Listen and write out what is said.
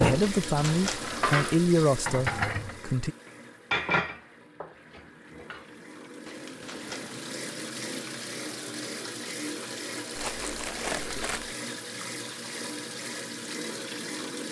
The head of the family, Count Ilya Rostov, continued.